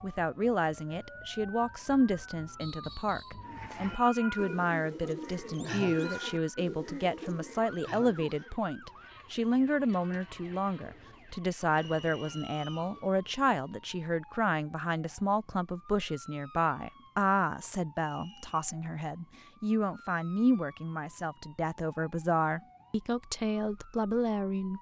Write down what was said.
Without realizing it, she had walked some distance into the park, and pausing to admire a bit of distant view that she was able to get from a slightly elevated point, she lingered a moment or two longer to decide whether it was an animal or a child that she heard crying behind a small clump of bushes nearby. "Ah," said Belle, tossing her head, "you won't find me working myself to death over a bazaar." Peacock-tailed Blabbalaarian